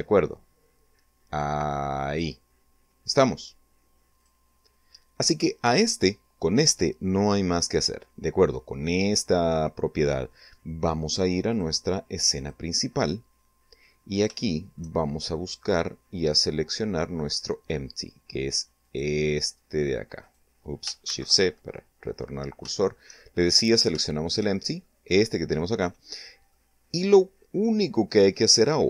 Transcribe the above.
De acuerdo. Ahí. Estamos. Así que con este no hay más que hacer. De acuerdo, con esta propiedad vamos a ir a nuestra escena principal. Y aquí vamos a buscar y a seleccionar nuestro empty, que es este de acá. Shift-C para retornar el cursor. Le decía, seleccionamos el empty, este que tenemos acá. Y lo único que hay que hacer ahora